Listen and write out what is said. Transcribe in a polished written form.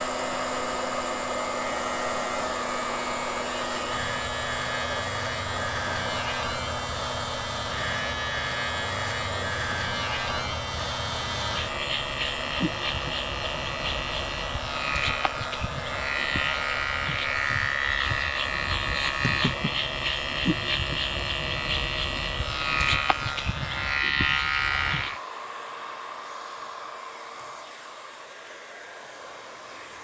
(no speech)